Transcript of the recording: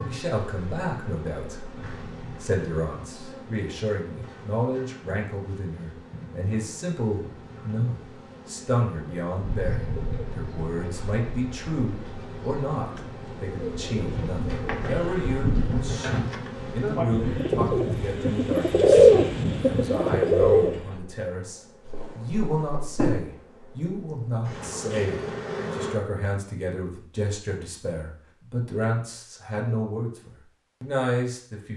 "We shall come back, no doubt," said Durrance, reassuringly. Knowledge rankled within her, and his simple "no" stung her beyond bearing. Her words might be true or not. They could achieve nothing. "Where were you?" She, in the room, talking together in the darkness. There was a high road on the terrace. "You will not say. You will not say." She struck her hands together with a gesture of despair, but Durrance had no words for her. Recognized, if you